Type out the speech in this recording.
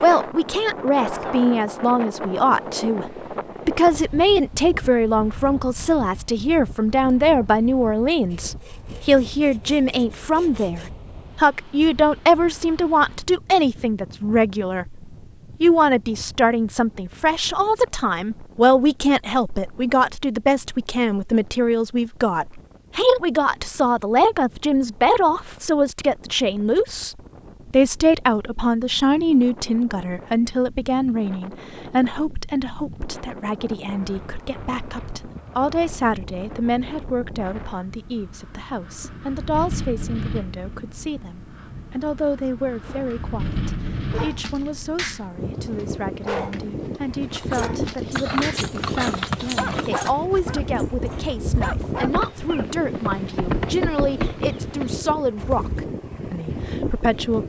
Well, we can't risk being as long as we ought to, because it mayn't take very long for Uncle Silas to hear from down there by New Orleans. He'll hear Jim ain't from there. Huck, you don't ever seem to want to do anything that's regular. You want to be starting something fresh all the time. Well, we can't help it. We got to do the best we can with the materials we've got. Hain't we got to saw the leg of Jim's bed off so as to get the chain loose? They stayed out upon the shiny new tin gutter until it began raining, and hoped that Raggedy Andy could get back up to them. All day Saturday the men had worked out upon the eaves of the house, and the dolls facing the window could see them. And although they were very quiet, each one was so sorry to lose Raggedy Andy, and each felt that he would never be found again. They always dig out with a case knife, and not through dirt, mind you. Generally, it's through solid rock. The perpetual